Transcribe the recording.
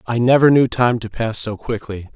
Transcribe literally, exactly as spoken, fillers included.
I never knew time to pass so quickly.